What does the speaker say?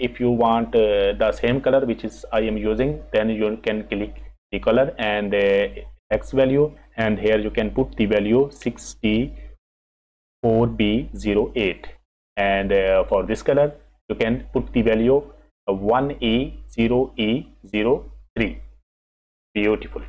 if you want the same color which is I am using, then you can click the color and the X value, and here you can put the value 64B08, and for this color you can put the value 1E0E03. Beautiful.